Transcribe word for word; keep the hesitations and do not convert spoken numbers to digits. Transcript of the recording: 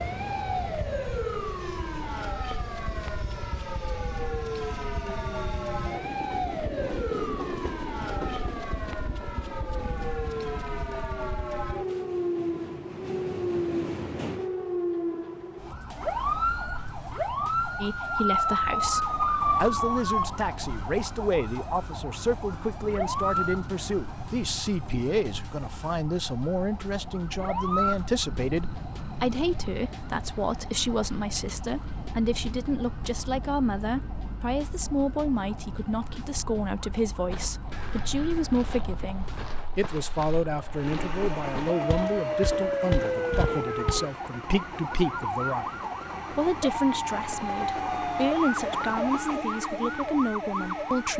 He left the house. As the lizard's taxi raced away, the officer circled quickly and started in pursuit. These C P As are going to find this a more interesting job than they anticipated. I'd hate her, that's what, if she wasn't my sister, and if she didn't look just like our mother. Try as the small boy might, he could not keep the scorn out of his voice. But Julie was more forgiving. It was followed after an interval by a low rumble of distant thunder that buffeted itself from peak to peak of the ride. What a difference dress made. Earl in such garments as these would look like a nobleman, all